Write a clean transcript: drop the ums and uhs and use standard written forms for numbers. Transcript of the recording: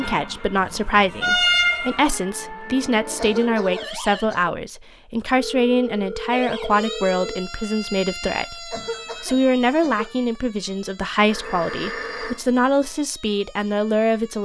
catch, but not surprising. In essence, these nets stayed in our wake for several hours, incarcerating an entire aquatic world in prisons made of thread. So we were never lacking in provisions of the highest quality, which the Nautilus's speed and the allure of its